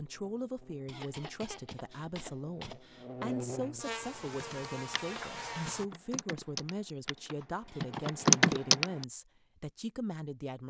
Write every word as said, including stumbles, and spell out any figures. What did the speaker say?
Control of affairs was entrusted to the abbess alone, and so successful was her administration, and so vigorous were the measures which she adopted against the invading Wends, that she commanded the admiration